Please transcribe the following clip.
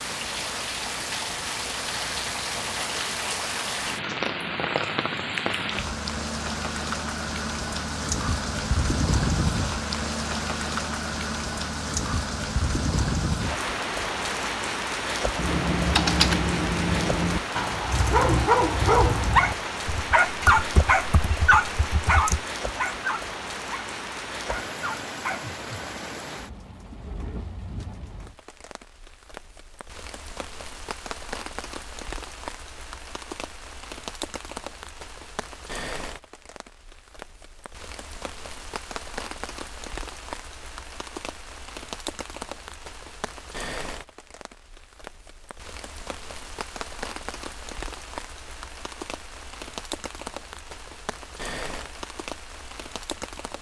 (no speech)